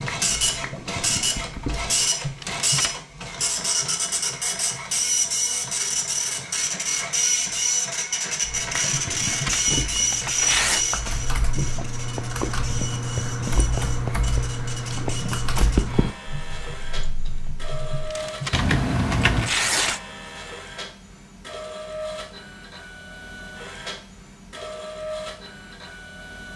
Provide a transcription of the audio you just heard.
(no speech)